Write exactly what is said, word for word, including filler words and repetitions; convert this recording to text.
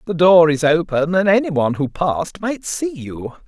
The door is open, and anyone who passed might see you.